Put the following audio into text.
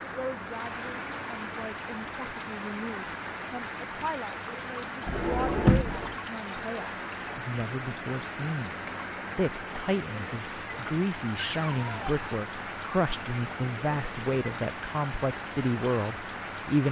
will gradually convert incessantly renewed. From the twilight, it may be broad daylight, non-chaos. Never before seen. Thick titans of greasy, shining brickwork crushed beneath the vast weight of that complex city world. Even